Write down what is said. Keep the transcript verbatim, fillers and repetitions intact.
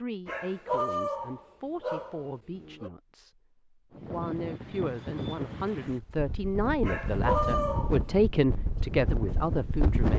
three acorns and forty-four beech nuts, while no fewer than one hundred thirty-nine of the latter were taken, together with other food remains.